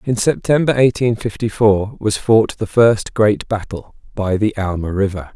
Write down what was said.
In September 1854 was fought the first great battle by the Alma River.